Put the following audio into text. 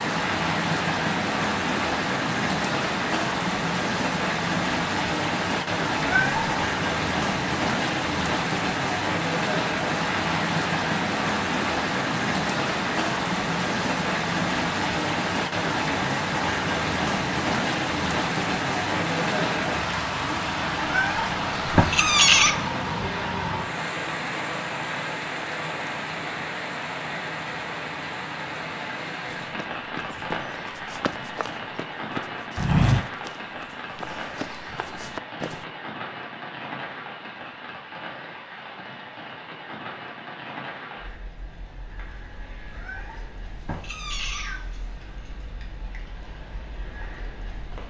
(no speech)